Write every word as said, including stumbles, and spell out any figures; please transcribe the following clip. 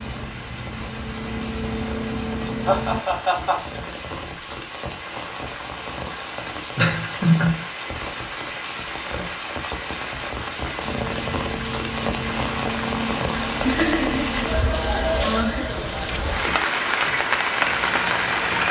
Oh.